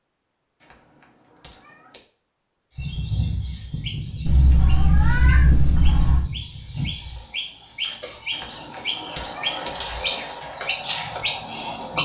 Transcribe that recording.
(no speech)